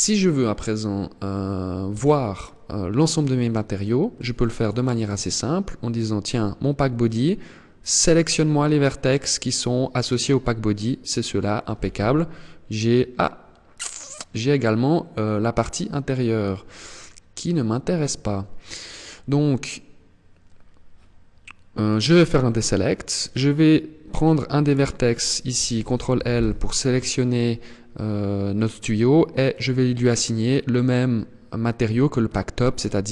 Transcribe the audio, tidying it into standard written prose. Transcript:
Si je veux à présent voir l'ensemble de mes matériaux, je peux le faire de manière assez simple en disant tiens, mon pack body, sélectionne-moi les vertex qui sont associés au pack body, c'est ceux-là, impeccable. J'ai également la partie intérieure qui ne m'intéresse pas. Donc, je vais faire un deselect, je vais prendre un des vertex ici, CTRL-L pour sélectionner notre tuyau et je vais lui assigner le même matériau que le pack top, c'est-à-dire